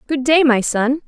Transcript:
Good day, my son.